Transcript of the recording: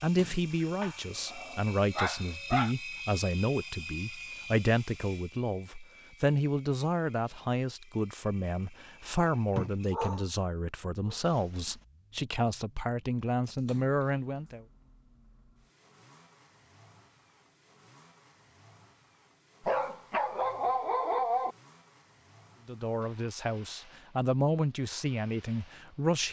And if he be righteous, and righteousness be, as I know it to be, identical with love, then he will desire that highest good for men far more than they can desire it for themselves. She cast a parting glance in the mirror and went out. The door of this house, and the moment you see anything, rush